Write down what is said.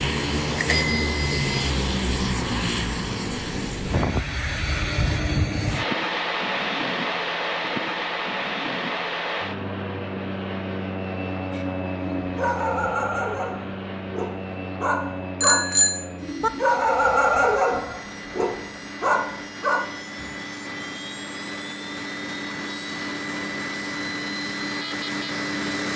(no speech)